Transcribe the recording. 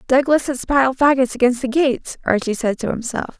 "Douglas has piled faggots against the gates," Archie said to himself.